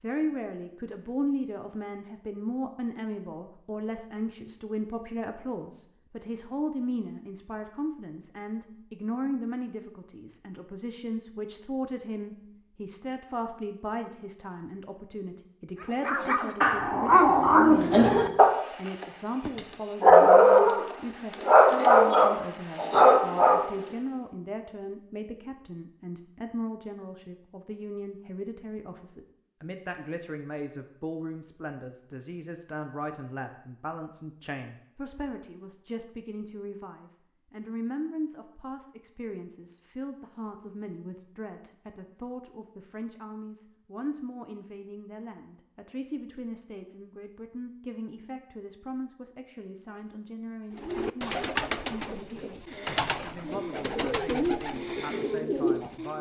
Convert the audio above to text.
Very rarely could a born leader of men have been more unamiable or less anxious to win popular applause, but his whole demeanour inspired confidence and, ignoring the many difficulties and oppositions which thwarted him, he steadfastly bided his time and opportunity. He declared that Hitler did good political and its example was followed by Nuremberg, Utrecht, Helgoland and Overijssel, while the States General in their turn made the captain and admiral generalship of the Union hereditary offices. Amid that glittering maze of ballroom splendors, diseases stand right and left in balance and chain. Prosperity was just beginning to revive, and a remembrance of past experiences filled the hearts of many with dread at the thought of the French armies once more invading their land. A treaty between the States and Great Britain giving effect to this promise was actually signed on January 29, 1678. It is impossible for a nation at the same time